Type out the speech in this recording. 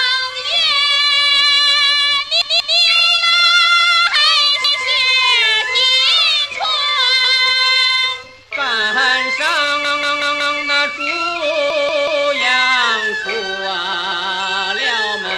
(no speech)